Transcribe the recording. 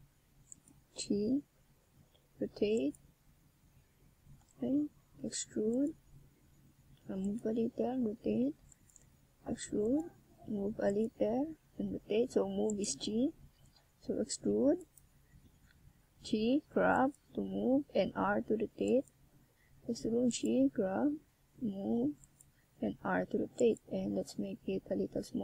G, rotate, okay, extrude, move a little, rotate, extrude, move a little, and rotate. So move is G, so extrude, G, grab to move, and R to rotate. Extrude, G, grab, move, and R to rotate. And let's make it a little smaller.